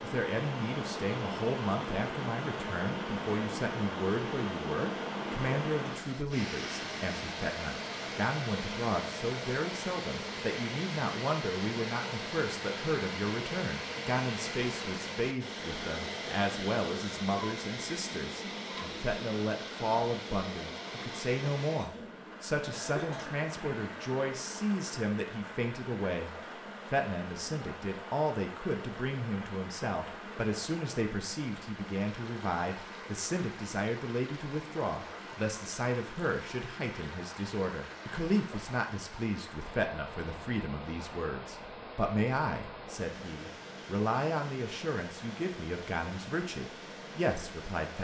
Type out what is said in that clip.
Is there any need of staying a whole month after my return before you sent me word where you were? Commander of the True Believers, answered Fetnah, Ganem went abroad so very seldom that you need not wonder we were not the first that heard of your return. Ganem's face was bathed with them, as well as his mother's and sisters, and Fetnah let fall abundant. He could say no more. Such a sudden transport of joy seized him that he fainted away. Fetnah and the Syndic did all they could to bring him to himself, but as soon as they perceived he began to revive, the Syndic desired the lady to withdraw, lest the sight of her should heighten his disorder. The Caliph was not displeased with Fetnah for the freedom of these words. But may I, said he, rely on the assurance you give me of Ganem's virtue? Yes, replied Fetnah.